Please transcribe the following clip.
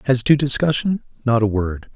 has to discussion, not a word.